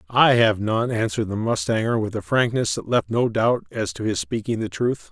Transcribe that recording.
"I have none," answered the mustanger with a frankness that left no doubt as to his speaking the truth.